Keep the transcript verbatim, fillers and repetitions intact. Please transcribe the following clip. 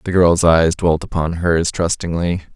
The girl's eyes dwelt upon hers trustingly.